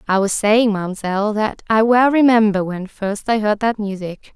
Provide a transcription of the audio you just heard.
I was saying, Mamselle, that I well remember when first I heard that music.